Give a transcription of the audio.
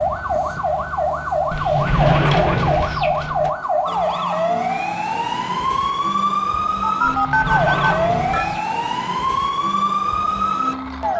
(no speech)